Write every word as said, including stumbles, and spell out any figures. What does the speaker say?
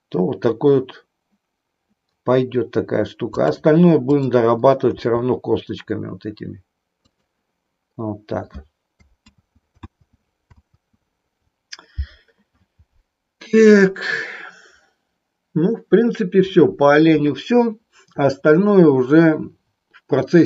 то вот такой вот пойдет такая штука. Остальное будем дорабатывать все равно косточками вот этими. Вот так. Так. Ну, в принципе, все. По оленю все. Остальное уже в процессе.